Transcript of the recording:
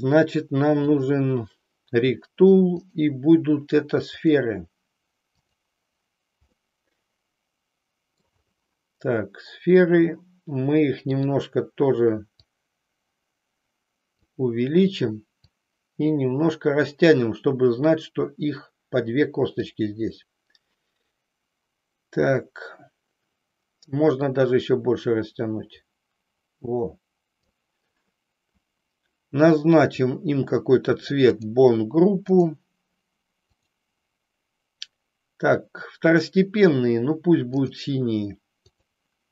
Значит, нам нужен rig tool и будут это сферы. Так, сферы. Мы их немножко тоже увеличим и немножко растянем, чтобы знать, что их по 2 косточки здесь. Так, можно даже еще больше растянуть. Во. Назначим им какой-то цвет, bone группу. Так, второстепенные, ну пусть будут синие.